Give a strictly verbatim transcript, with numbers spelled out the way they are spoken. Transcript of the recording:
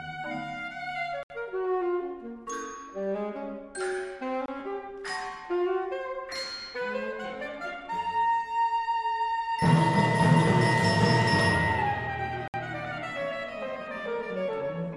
(no speech)